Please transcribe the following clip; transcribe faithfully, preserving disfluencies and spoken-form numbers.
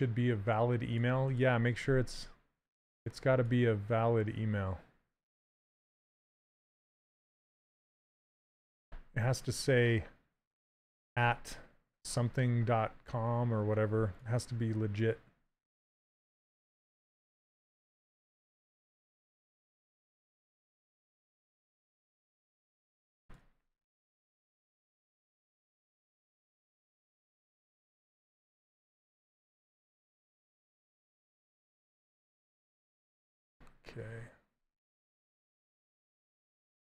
should be a valid email. Yeah, make sure it's it's got to be a valid email. It has to say at something dot com or whatever. It has to be legit. Okay.